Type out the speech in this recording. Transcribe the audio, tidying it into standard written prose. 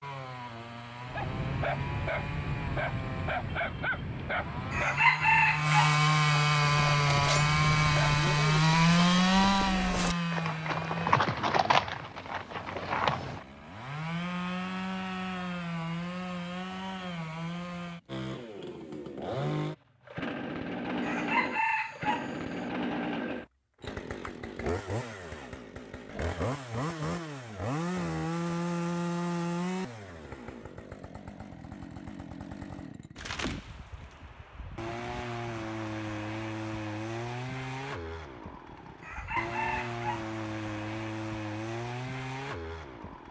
(no speech)